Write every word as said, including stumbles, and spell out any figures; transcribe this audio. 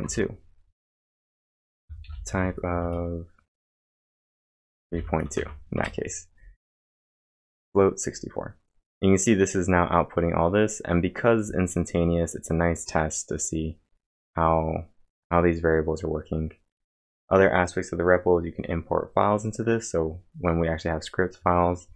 two. Type of three point two in that case. Float sixty-four. You can see this is now outputting all this, and because instantaneous, it's a nice test to see how how these variables are working. Other aspects of the R E P L is you can import files into this, so when we actually have script files,